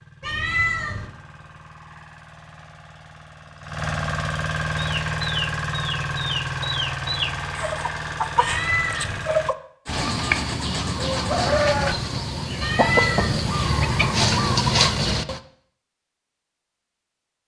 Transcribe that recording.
(no speech)